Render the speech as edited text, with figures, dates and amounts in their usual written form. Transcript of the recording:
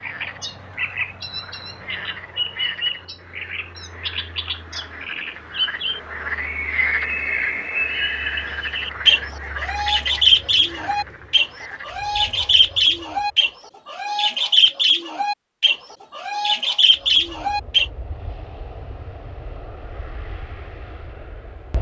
(no speech)